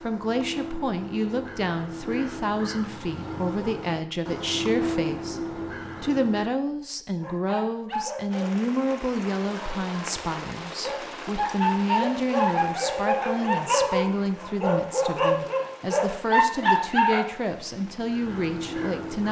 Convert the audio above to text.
From Glacier Point, you look down 3,000 feet over the edge of its sheer face to the meadows and groves and innumerable yellow pine spires, with the meandering river sparkling and spangling through the midst of them as the first of the 2-day trips until you reach Lake Tenaya.